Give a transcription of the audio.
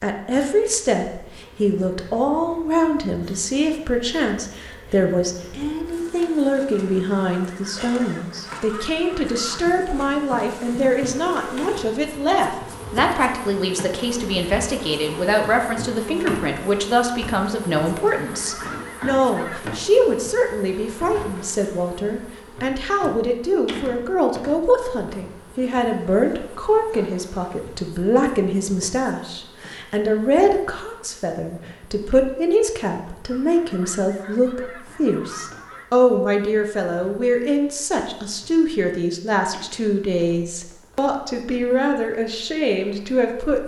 At every step he looked all round him to see if perchance there was anything lurking behind the stones. They came to disturb my life, and there is not much of it left. That practically leaves the case to be investigated without reference to the fingerprint, which thus becomes of no importance. No, she would certainly be frightened, said Walter. And how would it do for a girl to go wolf hunting? He had a burnt cork in his pocket to blacken his moustache, and a red cock's feather to put in his cap to make himself look fierce. Oh, my dear fellow, we're in such a stew here these last 2 days. Ought to be rather ashamed to have put